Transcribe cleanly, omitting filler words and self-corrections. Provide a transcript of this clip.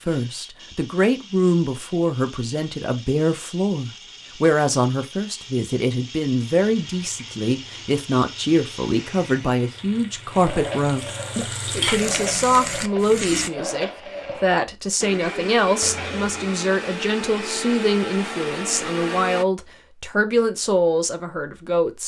First, the great room before her presented a bare floor, whereas on her first visit it had been very decently, if not cheerfully, covered by a huge carpet rug. It produces soft, melodious music that, to say nothing else, must exert a gentle, soothing influence on the wild, turbulent souls of a herd of goats.